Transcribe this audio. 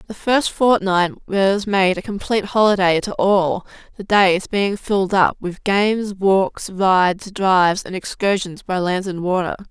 The first fortnight was made a complete holiday to all, the days being filled up with games, walks, rides, drives and excursions by land and water.